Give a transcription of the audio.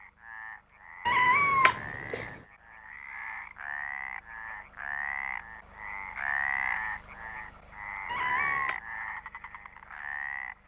(no speech)